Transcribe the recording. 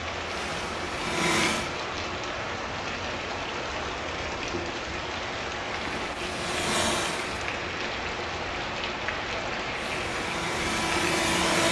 (no speech)